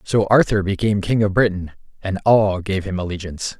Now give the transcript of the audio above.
So Arthur became king of Britain, and all gave him allegiance.